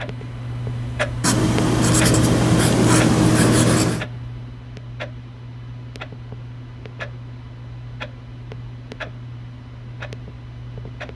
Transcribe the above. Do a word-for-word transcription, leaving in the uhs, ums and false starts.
(no speech)